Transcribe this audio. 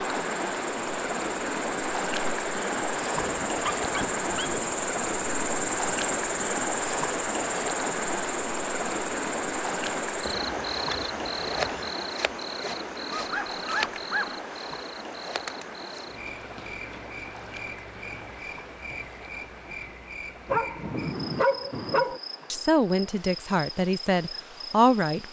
So went to Dick's heart that he said, "All right,